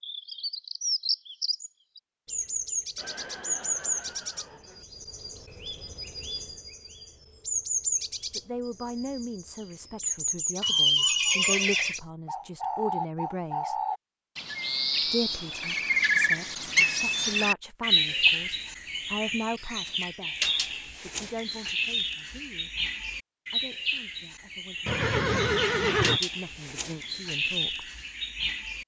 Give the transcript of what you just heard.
But they were by no means so respectful to the other boys, whom they looked upon as just ordinary braves. "Dear Peter," she said, "with such a large family, of course, I have now passed my best, but you don't want to change me, do you? I don't fancy I ever went to school. I did nothing but drink tea and talk."